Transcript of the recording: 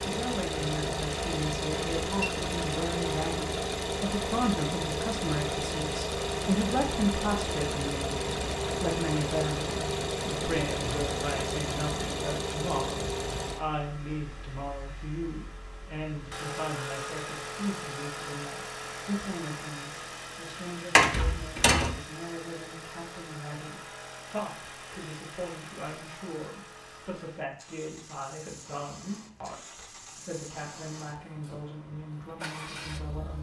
Without letting the students they attached to him burning ragged, and had gone from his customary pursuits, and had left him prostrate in the end, like many veterans. Friend, though I say nothing of tomorrow, I leave tomorrow to you, and confine myself exclusively to the night. The stranger is now living Captain Ragged. Talk to disappoint you, I am sure, but the fact is I have done art, said the captain, laughing indulgently and drumming with his umbrella.